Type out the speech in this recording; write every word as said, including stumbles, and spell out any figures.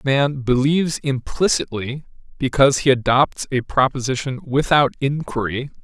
Man believes implicitly because he adopts a proposition without inquiry